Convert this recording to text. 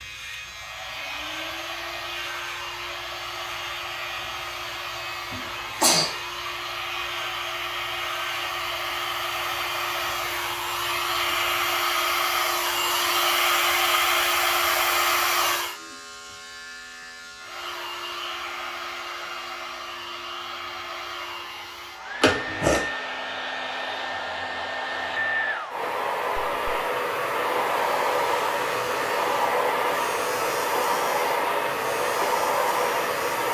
(no speech)